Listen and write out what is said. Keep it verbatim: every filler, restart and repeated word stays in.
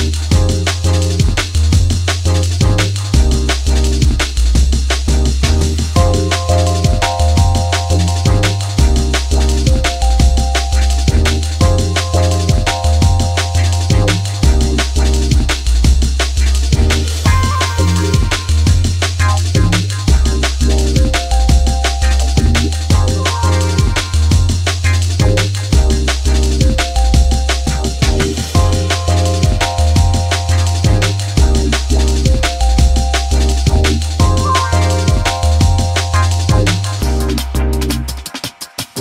(no speech)